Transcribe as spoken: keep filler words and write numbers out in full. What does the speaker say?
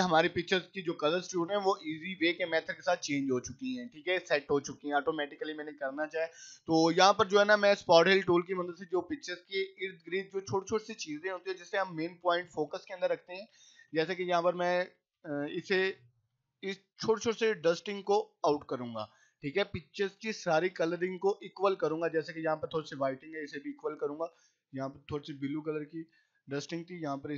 हमारी पिक्चर्स की जो कलर स्टोन है वो इजी वे के मेथड के साथ चेंज हो चुकी हैं, ठीक है, सेट हो चुकी हैं ऑटोमेटिकली। मैंने करना चाहे तो यहाँ पर जो है ना मैं स्पॉट हिल टूल की मदद से जो पिक्चर्स के इर्द गिर्द जो छोटी छोटी सी चीजें होती है जिसे हम मेन पॉइंट फोकस के अंदर रखते हैं, जैसे कि यहाँ पर मैं इसे इस छोटे छोटे से डस्टिंग को आउट करूंगा, ठीक है, पिक्चर्स की सारी कलरिंग को इक्वल करूंगा, जैसे कि यहाँ पर थोड़ी सी वाइटिंग है इसे भी इक्वल करूंगा, यहाँ पर थोड़ी सी ब्लू कलर की डस्टिंग थी, यहाँ पर